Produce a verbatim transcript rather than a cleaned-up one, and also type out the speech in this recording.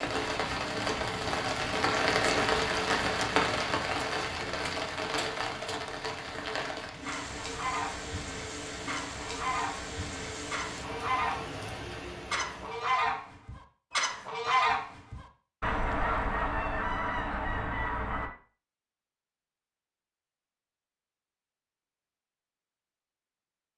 (no speech)